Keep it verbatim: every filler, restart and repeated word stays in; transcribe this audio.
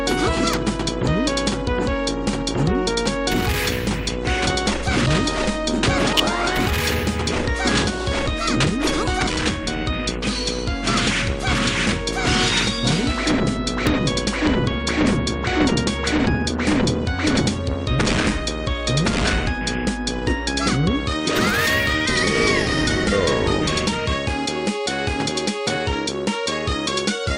(no speech)